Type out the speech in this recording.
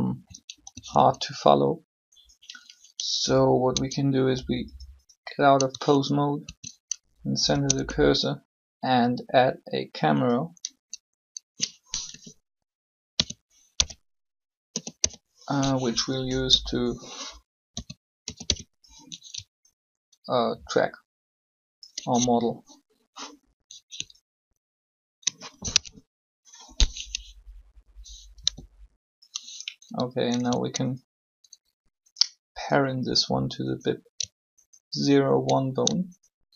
hard to follow. So what we can do is we get out of pose mode and center the cursor and add a camera. Which we'll use to track our model. Okay, and now we can parent this one to the bit 0, 1 bone.